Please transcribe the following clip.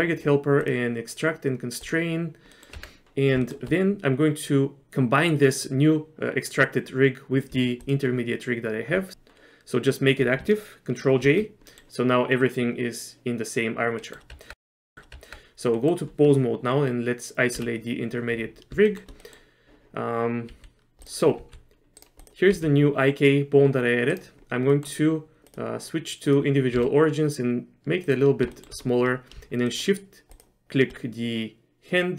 target helper and extract and constrain. And then I'm going to combine this new extracted rig with the intermediate rig that I have. So just make it active, Control J. So now everything is in the same armature. So go to pose mode now and let's isolate the intermediate rig. So here's the new IK bone that I added. I'm going to switch to individual origins and make it a little bit smaller, and then shift click the hand